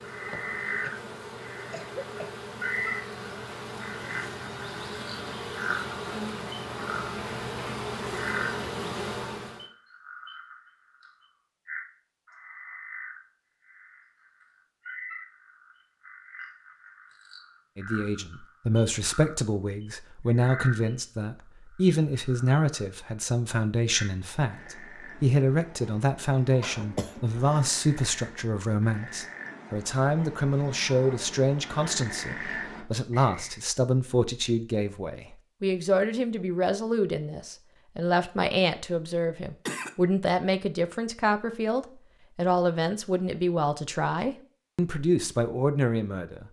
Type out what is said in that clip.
The agent. The most respectable Whigs were now convinced that, even if his narrative had some foundation in fact, he had erected on that foundation a vast superstructure of romance. For a time the criminal showed a strange constancy, but at last his stubborn fortitude gave way. We exhorted him to be resolute in this, and left my aunt to observe him. Wouldn't that make a difference, Copperfield? At all events, wouldn't it be well to try? Produced by ordinary murder,